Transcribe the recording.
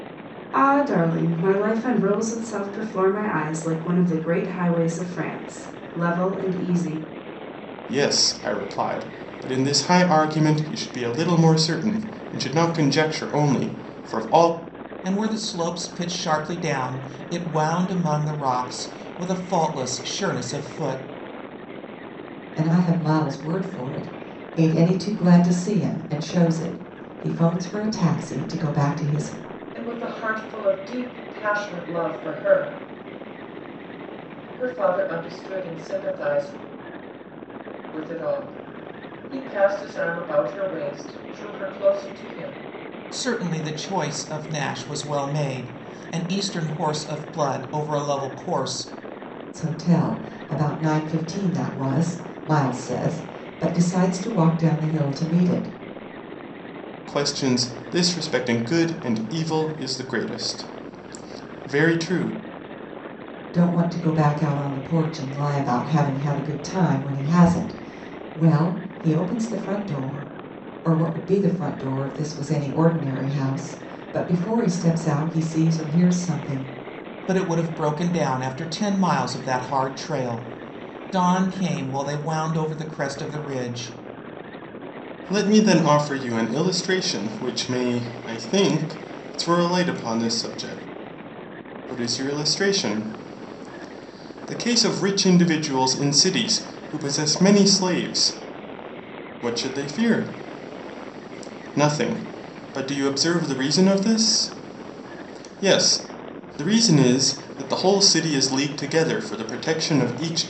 Ah, darling, my life unrolls itself before my eyes like one of the great highways of France, level and easy. Yes, I replied, but in this high argument you should be a little more certain, and should not conjecture only, for if all... And where the slopes pitched sharply down, it wound among the rocks with a faultless sureness of foot. And I have Miles' word for it. Ain't any too glad to see him, and shows it. He phones for a taxi to go back to his... And with a heart full of deep, passionate love for her. Her father understood and sympathized with it all. He passed his arm about her waist, drew her closer to him. Certainly the choice of Nash was well made, an eastern horse of blood over a level course. Hotel, about 9:15 that was, Miles says, but decides to walk down the hill to meet it. Questions this respecting good and evil is the greatest. Very true. Don't want to go back out on the porch and lie about having had a good time when he hasn't. Well, he opens the front door, or what would be the front door if this was any ordinary house, but before he steps out he sees or hears something. But it would have broken down after 10 miles of that hard trail. Dawn came while they wound over the crest of the ridge. Let me then offer you an illustration which may, I think, throw a light upon this subject. What is your illustration? The case of rich individuals in cities who possess many slaves. What should they fear? Nothing. But do you observe the reason of this? Yes, the reason is that the whole city is leagued together for the protection of each